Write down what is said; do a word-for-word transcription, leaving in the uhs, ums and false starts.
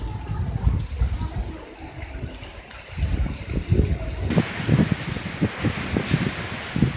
(no speech)